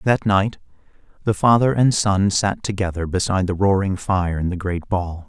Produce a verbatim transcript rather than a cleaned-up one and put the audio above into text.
That night, the father and son sat together beside the roaring fire in the great ball.